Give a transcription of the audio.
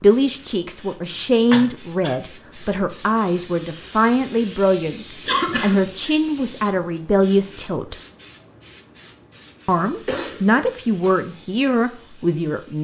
Billy's cheeks were a shamed red, but her eyes were defiantly brilliant, and her chin was at a rebellious tilt. "Not if you weren't here with your